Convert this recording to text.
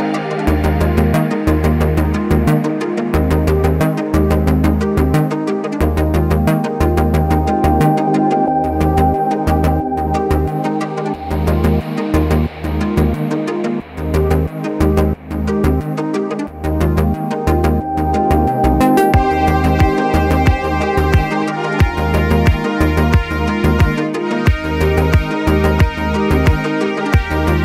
(no speech)